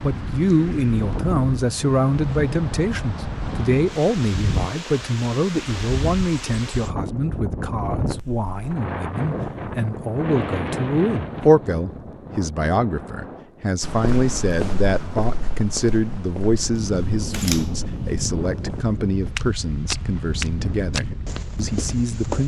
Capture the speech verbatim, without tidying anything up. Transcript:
But you, in your towns, are surrounded by temptations. Today all may be right, but tomorrow the evil one may tempt your husband with cards, wine, or women, and all will go to ruin. Orkel, his biographer, has finally said that Bach considered the voices of his fugues a select company of persons conversing together. He sees the